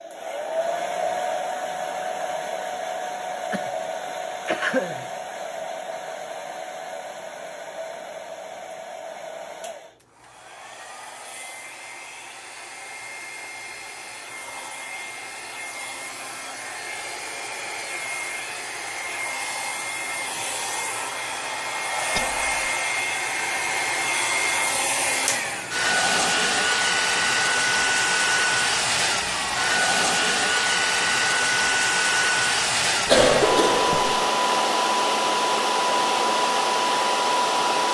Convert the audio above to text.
(no speech)